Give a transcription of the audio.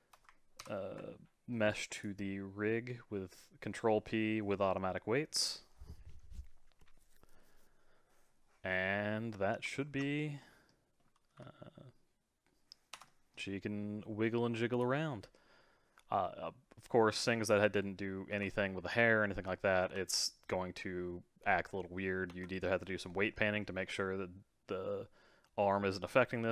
mesh to the rig with Control-P with automatic weights. And that should be, she can wiggle and jiggle around. Of course, things that didn't do anything with the hair or anything like that, it's going to act a little weird. You'd either have to do some weight panning to make sure that the arm isn't affecting this,